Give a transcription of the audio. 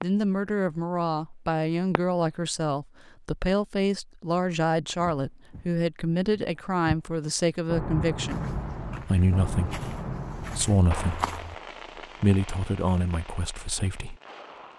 Then the murder of Marat by a young girl like herself, the pale-faced, large-eyed Charlotte, who had committed a crime for the sake of a conviction. I knew nothing, saw nothing, merely tottered on in my quest for safety.